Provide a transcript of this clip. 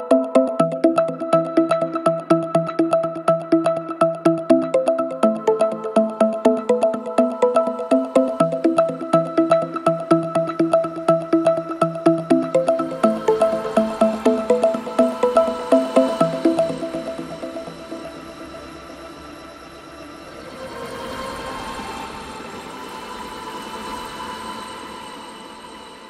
(no speech)